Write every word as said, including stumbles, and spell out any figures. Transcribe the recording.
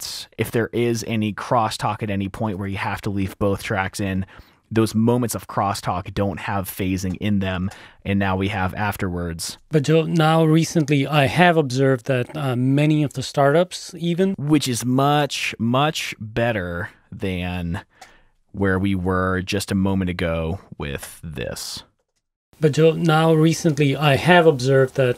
moments, if there is any crosstalk at any point where you have to leave both tracks in, those moments of crosstalk don't have phasing in them, and now we have afterwards. But Joe, now recently I have observed that uh, many of the startups even... Which is much, much better than where we were just a moment ago with this. But Joe, now recently I have observed that